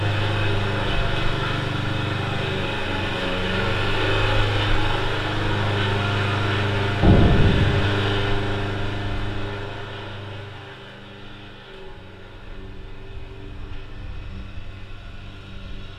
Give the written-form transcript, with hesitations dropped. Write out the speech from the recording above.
(no speech)